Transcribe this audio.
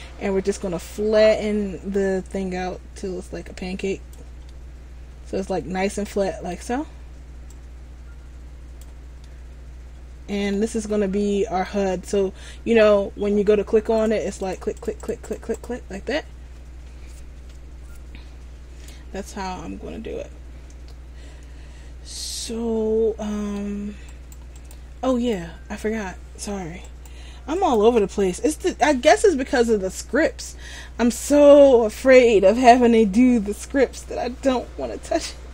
And we're just going to flatten the thing out till it's like a pancake. So it's like nice and flat like so. And this is going to be our HUD. So, you know, when you go to click on it, it's like click, click, click, click, click, click, like that. That's how I'm going to do it. So, oh yeah, I forgot. Sorry. I'm all over the place. I guess it's because of the scripts. I'm so afraid of having to do the scripts that I don't want to touch.